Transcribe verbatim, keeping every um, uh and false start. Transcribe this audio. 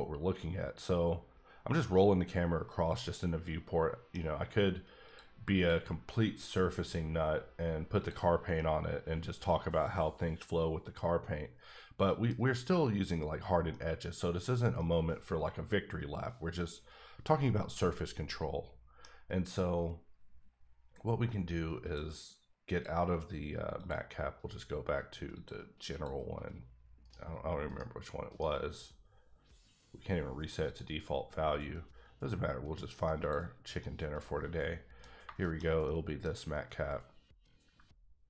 what we're looking at. So I'm just rolling the camera across just in the viewport. You know, I could be a complete surfacing nut and put the car paint on it and just talk about how things flow with the car paint. But we, we're still using like hardened edges. So this isn't a moment for like a victory lap. We're just talking about surface control. And so what we can do is get out of the uh, matte cap. We'll just go back to the general one. I don't, I don't remember which one it was. We can't even reset it to default value. Doesn't matter. We'll just find our chicken dinner for today. Here we go. It'll be this matte cap.